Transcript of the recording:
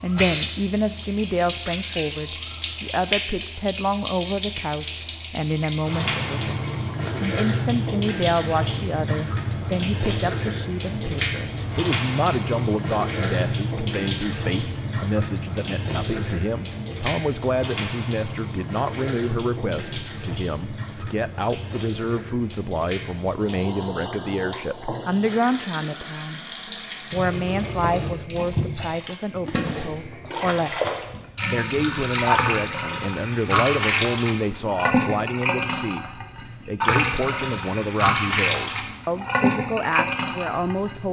And then, even as Jimmie Dale sprang forward, the other pitched headlong over the couch, and in a moment an instant Jimmie Dale watched the other. Then he picked up the sheet of paper. It was not a jumble of dots and dashes conveying through fate a message that meant nothing to him. Tom was glad that Mrs. Nestor did not renew her request to him to get out the reserve food supply from what remained in the wreck of the airship. Underground Chinatown, where a man's life was worth the price of an open coat, or less. Their gaze went in that direction, and under the light of a full moon they saw, gliding into the sea, a great portion of one of the rocky hills. Physical acts were almost